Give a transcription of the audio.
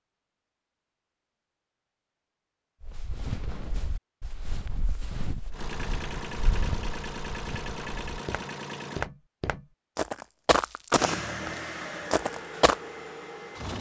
(no speech)